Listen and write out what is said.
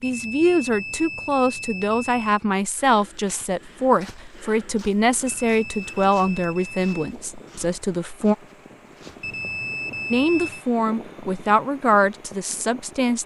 These views are too close to those I have myself just set forth for it to be necessary to dwell on their resemblance as to the form. Name the form without regard to the substance